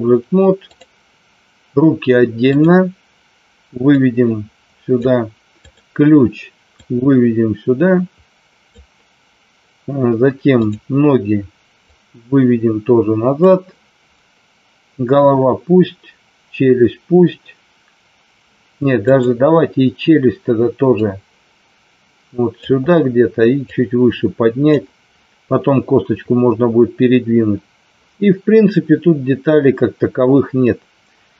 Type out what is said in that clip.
Workmode. Руки отдельно. Выведем сюда ключ. Выведем сюда. Затем ноги выведем тоже назад. Голова пусть. Челюсть пусть. Нет, даже давайте и челюсть тогда тоже вот сюда где-то и чуть выше поднять. Потом косточку можно будет передвинуть. И в принципе тут деталей как таковых нет.